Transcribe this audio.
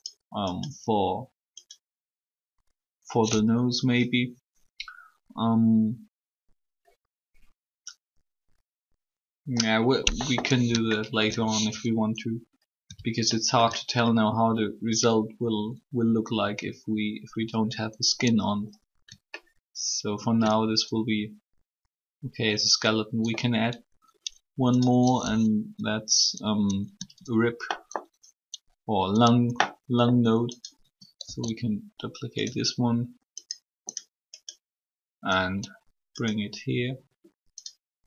for the nose maybe. Yeah, we can do that later on if we want to, because it's hard to tell now how the result will look like if we don't have the skin on. So for now this will be okay as a skeleton. We can add one more, and that's rib or lung node. So we can duplicate this one and bring it here.